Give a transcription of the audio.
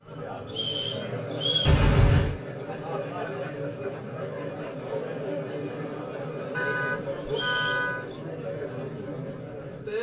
(no speech)